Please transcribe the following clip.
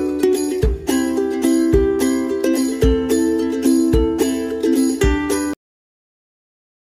(no speech)